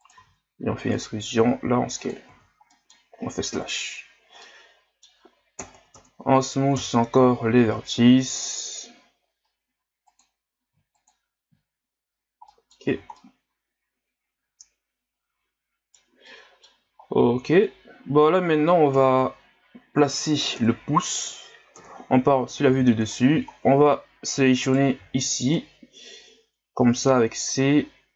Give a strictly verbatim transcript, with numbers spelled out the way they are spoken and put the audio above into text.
Et on fait une extrusion, là on scale. On fait slash. On smooth encore les vertices. Ok. Ok. Bon là maintenant on va placer le pouce. On part sur la vue de dessus. On va sélectionner ici. Comme ça avec C.